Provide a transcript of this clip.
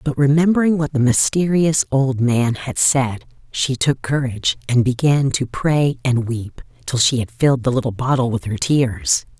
But remembering what the mysterious old man had said, she took courage and began to pray and weep till she had filled the little bottle with her tears.